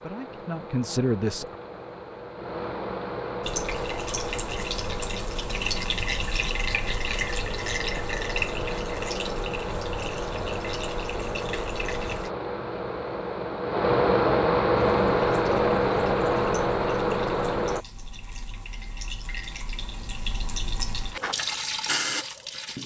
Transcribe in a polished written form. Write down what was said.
But I cannot consider this